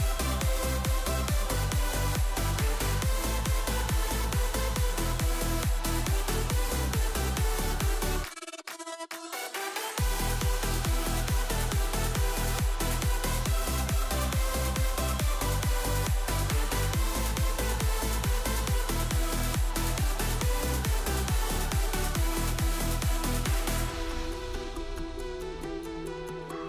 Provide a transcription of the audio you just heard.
(no speech)